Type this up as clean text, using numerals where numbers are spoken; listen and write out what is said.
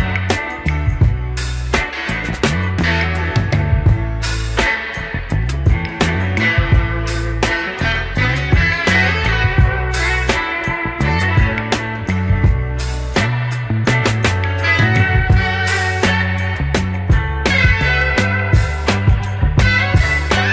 (no speech)